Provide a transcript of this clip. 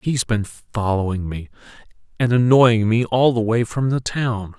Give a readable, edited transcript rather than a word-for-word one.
He's been following me and annoying me all the way from the town.